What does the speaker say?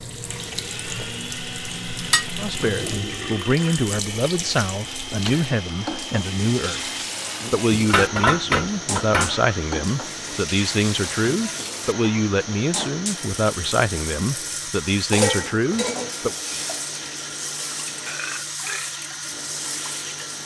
Prosperity will bring into our beloved South a new heaven and a new earth. But will you let me assume, without reciting them, that these things are true? But will you let me assume, without reciting them, that these things are true? But